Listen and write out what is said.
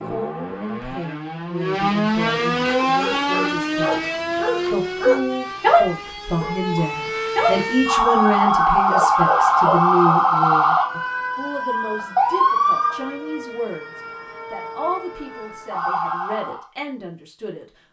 cold and pink with a bright rosy skirt. The whole court thought him dead, and each one ran to pay respects to the new ruler, full of the most difficult Chinese words, that all the people said they had read it and understood it,